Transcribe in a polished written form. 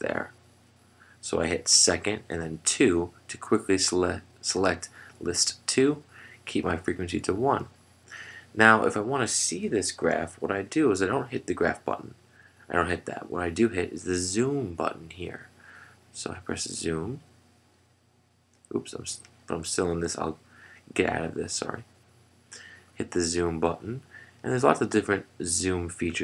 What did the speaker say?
there. So I hit second and then 2 to quickly select list 2, keep my frequency to 1. Now if I want to see this graph, what I do is I don't hit the graph button. I don't hit that. What I do hit is the zoom button here. So I press zoom. Oops, I'm still in this. I'll get out of this, sorry. Hit the zoom button, and there's lots of different zoom features